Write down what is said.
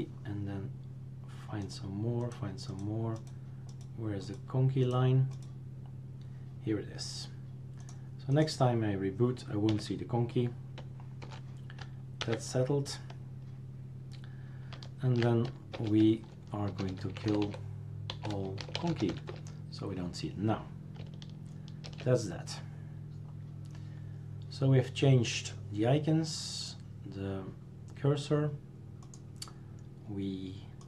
and then find some more. Where is the conky line? Here it is. So next time I reboot, I won't see the conky. That's settled. And then we are going to kill all conky, so we don't see it now. That's that. So we have changed the icons, the cursor. We